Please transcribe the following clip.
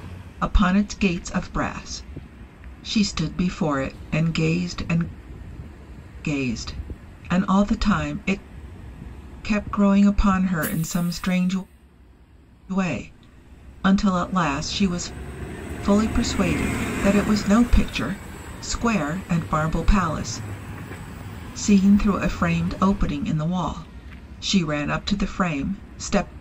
upon its gates of brass. She stood before it, and gazed and gazed, and all the time it kept growing upon her in some strange way, until at last she was fully persuaded that it was no picture, square and marble palace, seen through a framed opening in the wall. She ran up to the frame, stepped